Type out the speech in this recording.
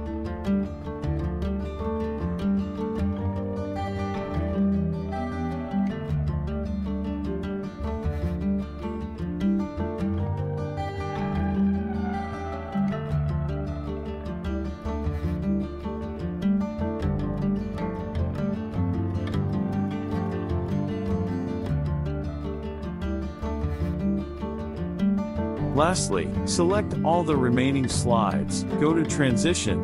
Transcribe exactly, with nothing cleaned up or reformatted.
Lastly, select all the remaining slides, go to Transition,